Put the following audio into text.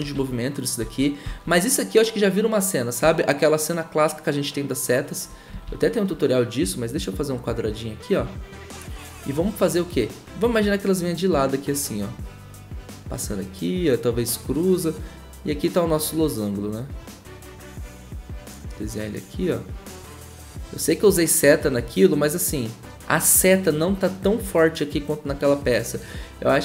de movimento disso daqui. Mas isso aqui eu acho que já vira uma cena, sabe? Aquela cena clássica que a gente tem das setas. Eu até tenho um tutorial disso, mas deixa eu fazer um quadradinho aqui, ó. E vamos fazer o quê? Vamos imaginar que elas venham de lado aqui assim, ó. Passando aqui, ó, talvez cruza. E aqui tá o nosso losango, né? Desenhar ele aqui, ó. Eu sei que eu usei seta naquilo, mas assim, a seta não tá tão forte aqui quanto naquela peça. Eu acho